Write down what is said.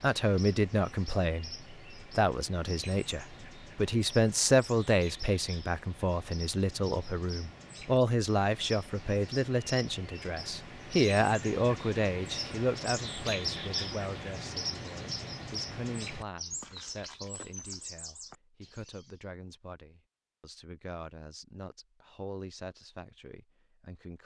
At home he did not complain. That was not his nature. But he spent several days pacing back and forth in his little upper room. All his life Joffre paid little attention to dress. Here, at the awkward age, he looked out of place with the well-dressed city boys. His cunning plan is set forth in detail. He cut up the dragon's body, was to regard as not wholly satisfactory, and concluded